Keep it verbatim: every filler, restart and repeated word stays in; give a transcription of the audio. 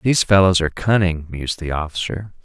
"These fellows are cunning," mused the officer.